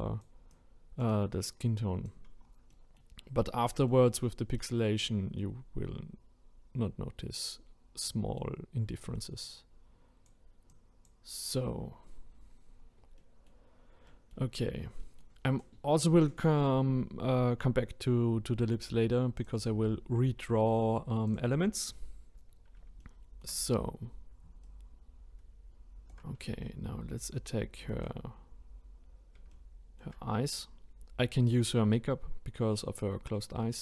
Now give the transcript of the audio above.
the skin tone. But afterwards, with the pixelation, you will not notice small indifferences. So, okay. I'm also will come back to the lips later, because I will redraw elements. So, okay, now let's attack her eyes. I can use her makeup because of her closed eyes.